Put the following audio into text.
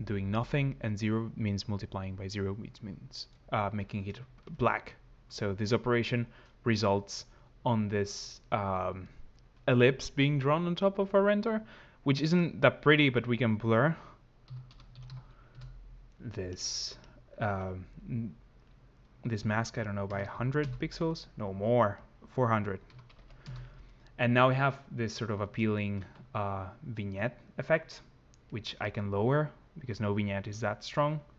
doing nothing, and 0 means multiplying by 0, which means making it black. So this operation results on this ellipse being drawn on top of our render, which isn't that pretty, but we can blur this this mask, I don't know, by 100 pixels, no more, 400. And now we have this sort of appealing vignette effect, which I can lower because no vignette is that strong.